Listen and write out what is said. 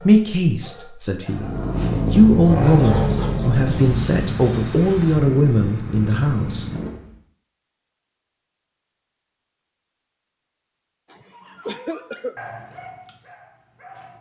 "Make haste," said he, "you old woman, who have been set over all the other women in the house."